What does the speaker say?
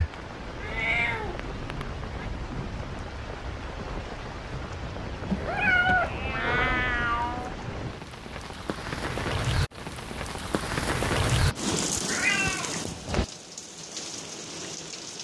(no speech)